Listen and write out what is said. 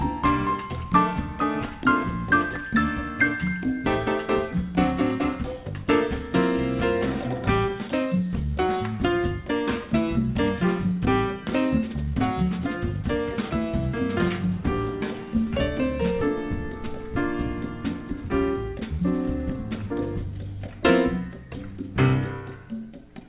(no speech)